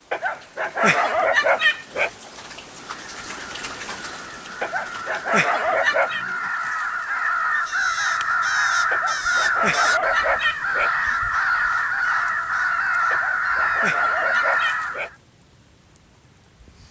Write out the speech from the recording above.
(no speech)